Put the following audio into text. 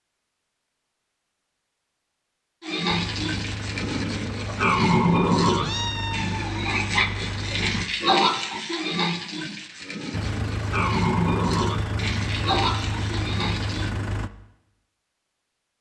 (no speech)